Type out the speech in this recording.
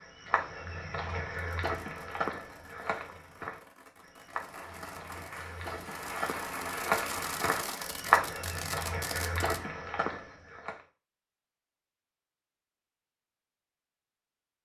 (no speech)